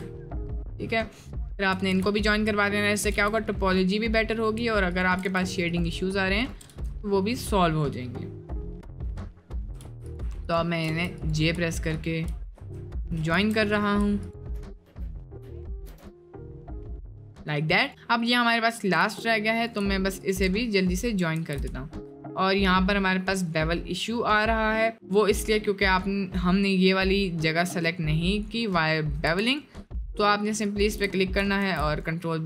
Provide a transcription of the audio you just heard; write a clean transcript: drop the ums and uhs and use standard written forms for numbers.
ठीक है। फिर आपने इनको भी ज्वाइन करवा देना है। इससे क्या होगा, टोपोलॉजी भी बेटर होगी और अगर आपके पास शेडिंग इश्यूज़ आ रहे हैं तो वो भी सॉल्व हो जाएंगे। तो अब मैं इन्हें जे प्रेस करके ज्वाइन कर रहा हूँ लाइक दैट। अब ये हमारे पास लास्ट रह गया है तो मैं बस इसे भी जल्दी से ज्वाइन कर देता हूँ। और यहाँ पर हमारे पास बेवल इशू आ रहा है, वो इसलिए क्योंकि हमने ये वाली जगह सेलेक्ट नहीं की वायर बेवलिंग। तो आपने सिंपली इस पर क्लिक करना है और कंट्रोल